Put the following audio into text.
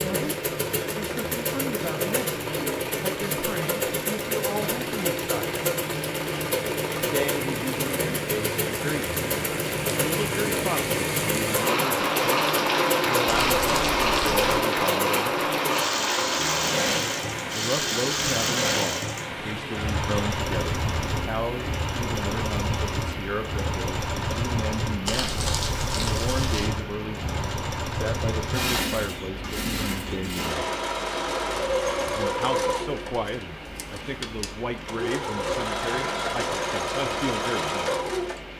Quiet. I think of those white graves in the cemetery. I feel very bad.